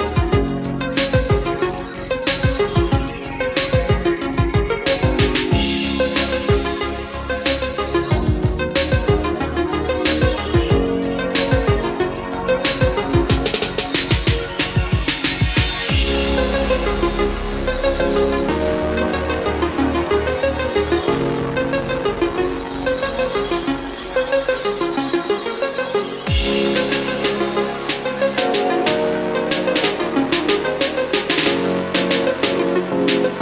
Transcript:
(no speech)